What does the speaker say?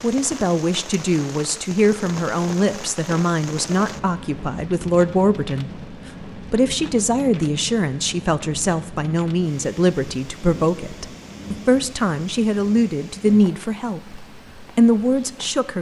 What Isabel wished to do was to hear from her own lips that her mind was not occupied with Lord Warburton. But if she desired the assurance, she felt herself by no means at liberty to provoke it. The first time she had alluded to the need for help, and the words shook her